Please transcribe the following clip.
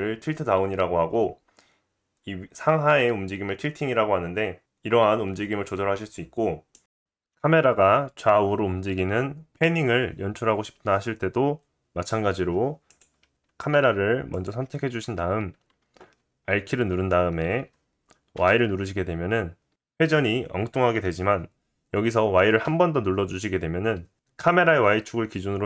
틸트 다운이라고 하고, 이 상하의 움직임을 틸팅이라고 하는데, 이러한 움직임을 조절하실 수 있고, 카메라가 좌우로 움직이는 패닝을 연출하고 싶다 하실 때도 마찬가지로 카메라를 먼저 선택해 주신 다음 R키를 누른 다음에 Y를 누르시게 되면은 회전이 엉뚱하게 되지만, 여기서 Y를 한 번 더 눌러 주시게 되면은 카메라의 Y축을 기준으로